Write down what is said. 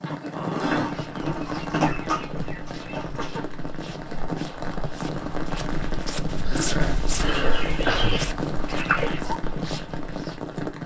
(no speech)